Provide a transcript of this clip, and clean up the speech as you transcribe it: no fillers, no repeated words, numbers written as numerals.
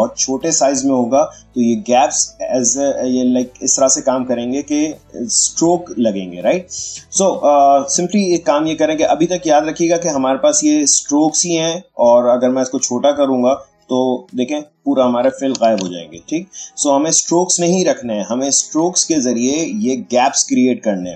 बहुत छोटे साइज में होगा तो ये गैप्स ये लाइक इस तरह से काम करेंगे कि स्ट्रोक लगेंगे, राइट। सो सिंपली एक काम ये करें कि अभी तक याद रखिएगा कि हमारे पास ये स्ट्रोक्स ही हैं, और अगर मैं इसको छोटा करूंगा तो देखें पूरा हमारे फिल गायब हो जाएंगे, ठीक। सो हमें स्ट्रोक्स नहीं रखने हैं, हमें स्ट्रोक्स के जरिए ये गैप्स क्रिएट करने हैं।